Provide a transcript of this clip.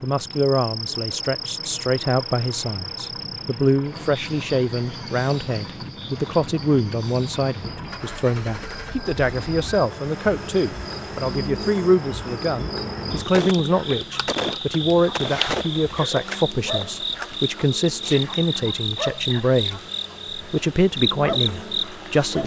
The muscular arms lay stretched straight out by his sides. The blue, freshly shaven, round head, with the clotted wound on one side of it, was thrown back. "Keep the dagger for yourself, and the coat too, but I'll give you 3 roubles for the gun." His clothing was not rich, but he wore it with that peculiar Cossack foppishness which consists in imitating the Chechen brave, which appeared to be quite near, just at